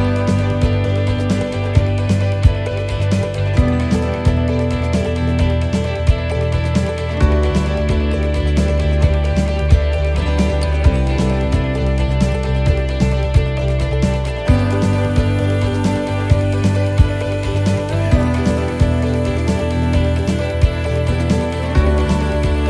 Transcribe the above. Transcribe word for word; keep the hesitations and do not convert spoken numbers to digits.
(no speech)